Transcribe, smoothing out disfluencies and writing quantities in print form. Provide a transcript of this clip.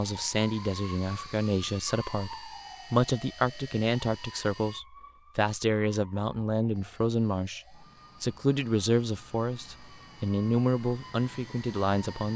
of sandy desert in Africa and Asia set apart, much of the Arctic and Antarctic circles, vast areas of mountain land and frozen marsh, secluded reserves of forest, and innumerable unfrequented lines upon